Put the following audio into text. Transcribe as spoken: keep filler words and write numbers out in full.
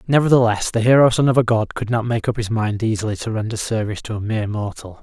Nevertheless, the hero son of a god could not make up his mind easily to render service to a mere mortal.